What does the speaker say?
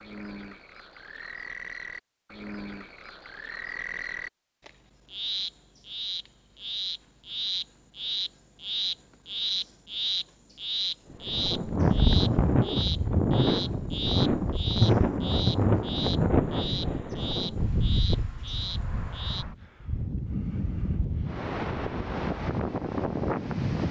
(no speech)